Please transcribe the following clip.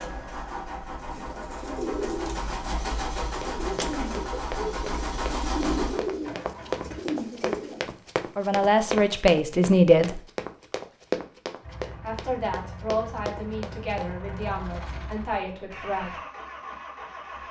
or when a less rich paste is needed. After that, roll tight the meat together with the omelette and tie it with thread.